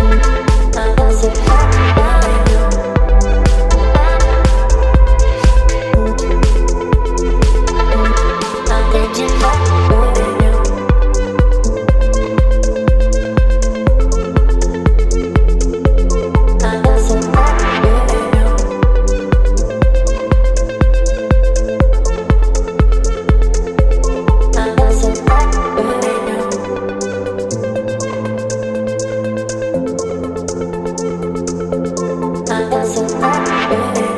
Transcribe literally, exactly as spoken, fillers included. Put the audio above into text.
(no speech)